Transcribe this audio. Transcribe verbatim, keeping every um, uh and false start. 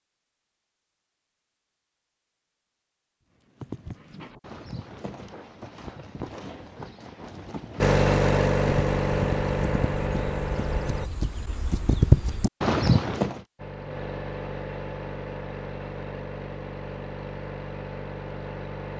(no speech)